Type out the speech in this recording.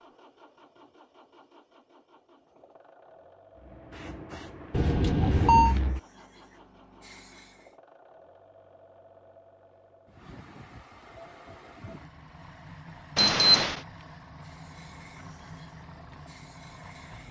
(no speech)